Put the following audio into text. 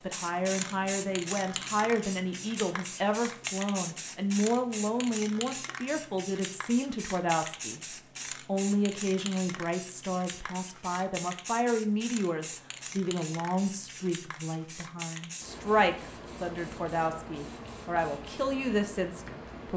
But higher and higher they went, higher than any eagle has ever flown, and more lonely and more fearful did it seem to Twardowski. Only occasionally bright stars passed by them, or fiery meteors, leaving a long streak of light behind. "Strike!" thundered Twardowski, "or I will kill you this instant."